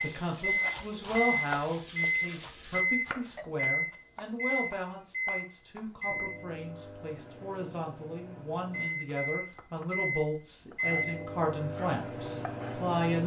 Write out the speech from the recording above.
The compass was well housed in a case perfectly square and well balanced by its 2 copper frames placed horizontally, one in the other, on little bolts as in Cardan's lamps.